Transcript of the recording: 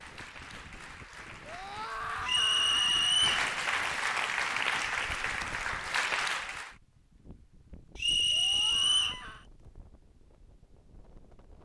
(no speech)